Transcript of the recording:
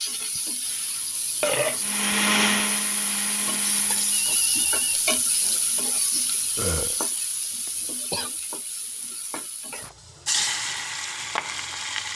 (no speech)